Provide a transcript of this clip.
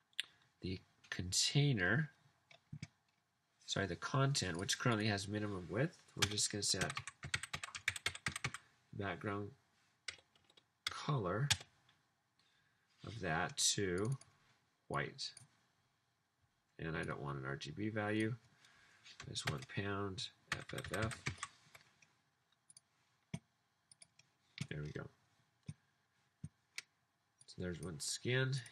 the container, sorry, the content, which currently has minimum width, we're just going to set background color of that to white. And I don't want an RGB value. I just want pound FFF. There we go. So there's once again